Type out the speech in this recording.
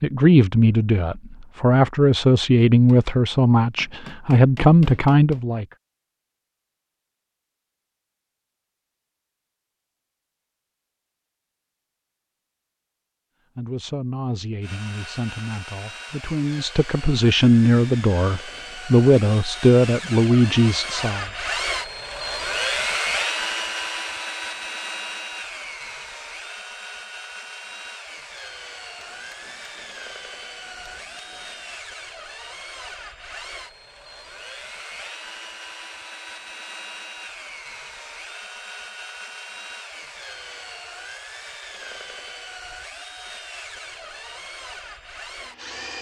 It grieved me to do it, for after associating with her so much, I had come to kind of like her. And was so nauseatingly sentimental. The twins took a position near the door. The widow stood at Luigi's side.